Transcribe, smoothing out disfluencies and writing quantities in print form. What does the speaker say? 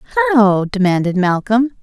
How? Demanded Malcolm.